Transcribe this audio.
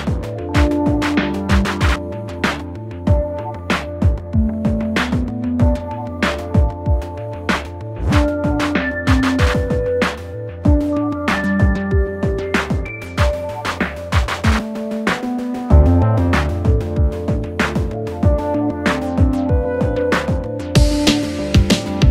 (no speech)